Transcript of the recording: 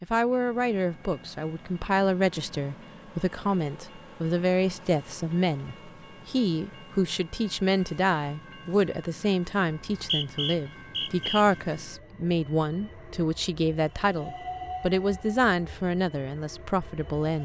If I were a writer of books, I would compile a register, with a comment, of the various deaths of men. He who should teach men to die would at the same time teach them to live. Dicaurchus made one, to which he gave that title, but it was designed for another and less profitable end.